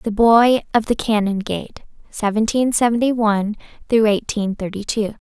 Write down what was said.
The Boy of the Cannon Gate, 1771 through 1832.